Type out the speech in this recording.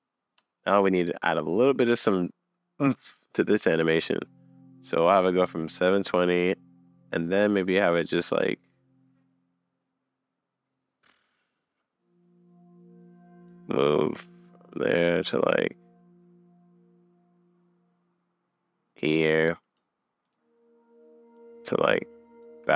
Now we need to add a little bit of some oomph to this animation. So I'll have it go from 720 and then maybe have it just like move from there to like here to like